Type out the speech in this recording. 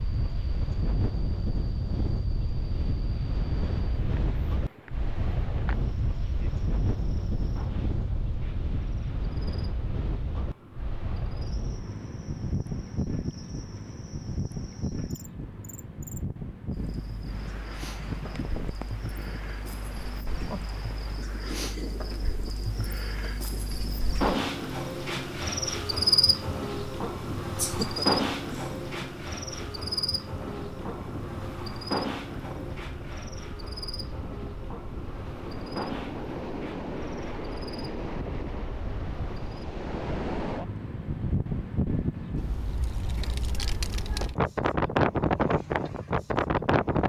(no speech)